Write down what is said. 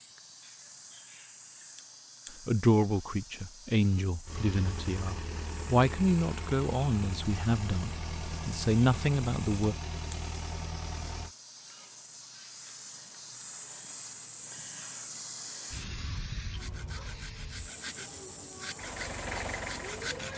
Adorable creature, angel, divinity are, why can you not go on as we have done, and say nothing about the work?